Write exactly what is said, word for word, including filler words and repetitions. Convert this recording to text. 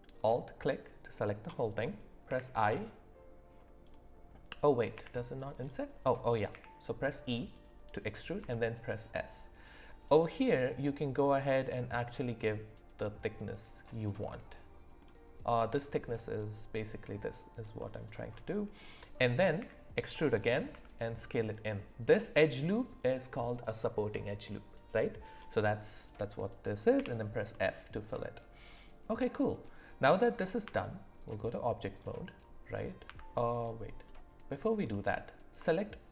Alt click to select the whole thing, press I. Oh wait, does it not inset? Oh, oh yeah. So press E to extrude and then press S. Over here, you can go ahead and actually give the thickness you want. Uh, this thickness is basically this is what I'm trying to do. And then extrude again and scale it in. This edge loop is called a supporting edge loop, right? So that's, that's what this is, and then press F to fill it. Okay, cool. Now that this is done, we'll go to object mode, right? Oh, wait. Before we do that, select